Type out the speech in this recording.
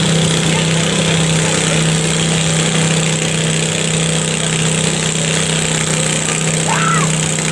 (no speech)